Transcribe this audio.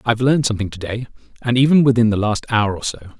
I've learned something today, and even within the last hour or so,